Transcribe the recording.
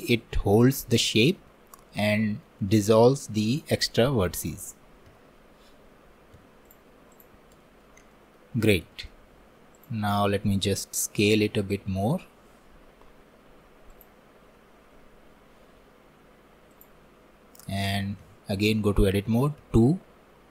it holds the shape and dissolves the extra vertices. Great. Now let me just scale it a bit more. And again go to edit mode, 2,